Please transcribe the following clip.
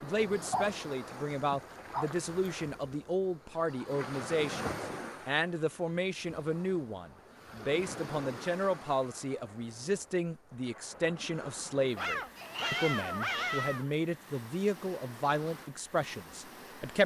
labored specially to bring about the dissolution of the old party organizations and the formation of a new one, based upon the general policy of resisting the extension of slavery. Men who had made it the vehicle of violent expressions had kept